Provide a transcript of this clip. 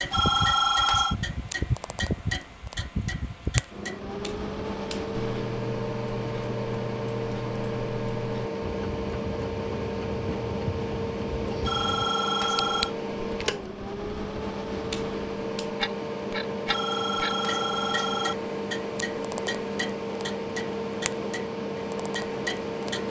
(no speech)